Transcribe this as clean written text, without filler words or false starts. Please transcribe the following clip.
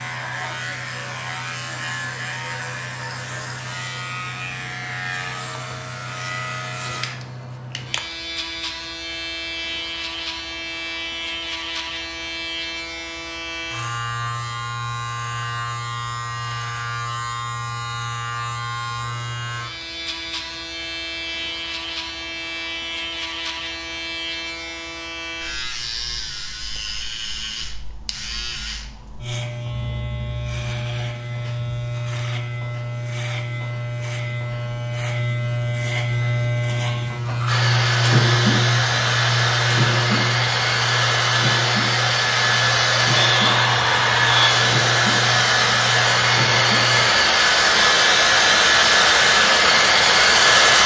(no speech)